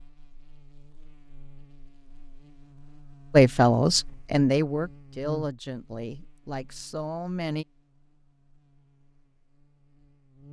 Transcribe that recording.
Playfellows, and they work diligently, like so many